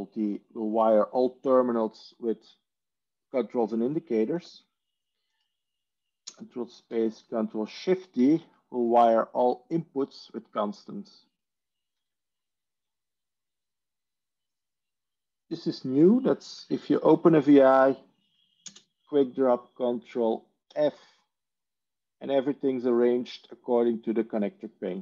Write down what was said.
We'll wire all terminals with controls and indicators. Control space, Control Shift D will wire all inputs with constants. This is new. That's if you open a VI, quick drop Control F, and everything's arranged according to the connector pane.